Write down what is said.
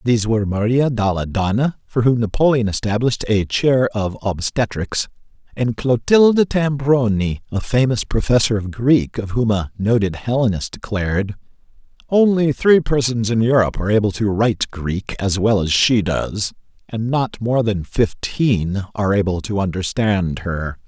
These were Maria dalla Donna, for whom Napoleon established a chair of obstetrics, and Clotilde Tambroni, a famous professor of Greek of whom a noted Hellenist declared, "Only 3 persons in Europe are able to write Greek as well as she does, and not more than 15 are able to understand her."